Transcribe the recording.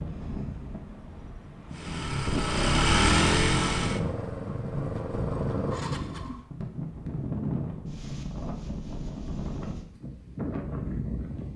(no speech)